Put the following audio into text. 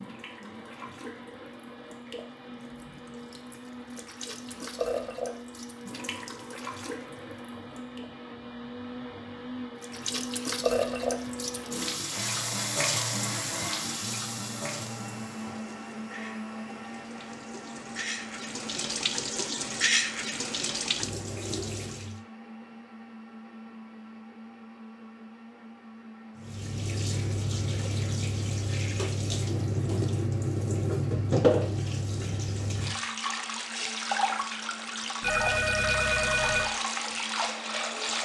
(no speech)